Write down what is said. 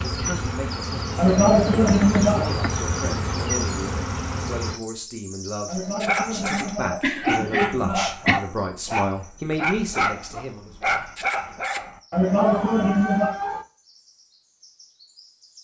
Once your friends begin with a word of more esteem and love, she took it back with a little blush and a bright smile. He made me sit next to him on his way.